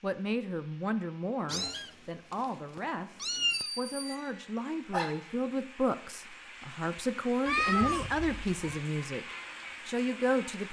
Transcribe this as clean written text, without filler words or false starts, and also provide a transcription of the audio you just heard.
What made her wonder more than all the rest was a large library filled with books, a harpsichord, and many other pieces of music. Shall you go to the